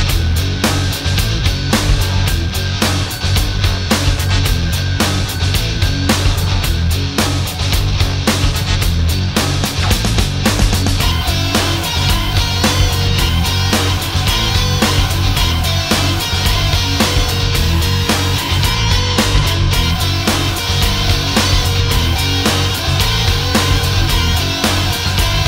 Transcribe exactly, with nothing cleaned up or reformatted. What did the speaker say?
(no speech)